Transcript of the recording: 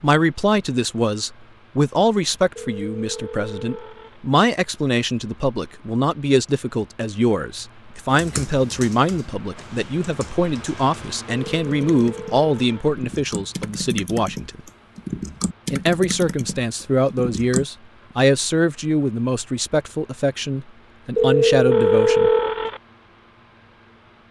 My reply to this was, "With all respect for you, Mr. President, my explanation to the public will not be as difficult as yours if I am compelled to remind the public that you have appointed to office and can remove all the important officials of the city of Washington. In every circumstance throughout those years, I have served you with the most respectful affection and unshadowed devotion.